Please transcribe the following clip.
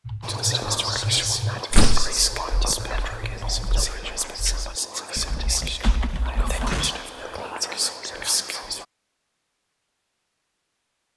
To the sinister creature who had to be raised on his bedroom and also the same has been so much acceptation. I have the vision of the clouds of skills.